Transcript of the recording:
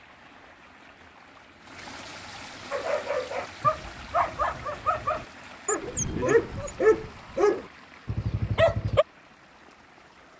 (no speech)